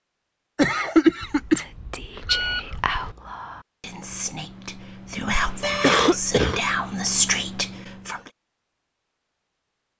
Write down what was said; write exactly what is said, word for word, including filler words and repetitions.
D J Outlaw and sneaked throughout the house and down the street from